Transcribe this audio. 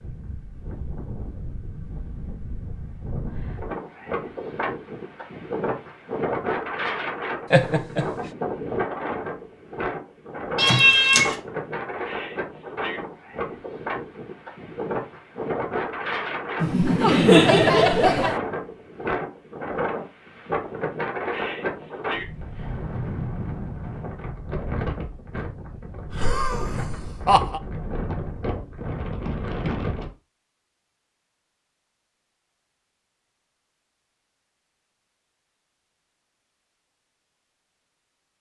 (no speech)